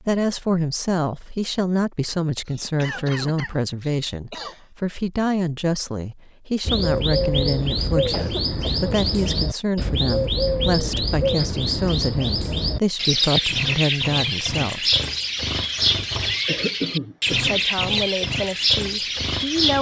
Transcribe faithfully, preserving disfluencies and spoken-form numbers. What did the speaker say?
that as for himself, he shall not be so much concerned for his own preservation. For if he die unjustly, he shall not reckon it any affliction, but that he is concerned for them, lest, by casting stones at him, they should be thought to condemn God himself. Said Tom, when they had finished tea, "Do you know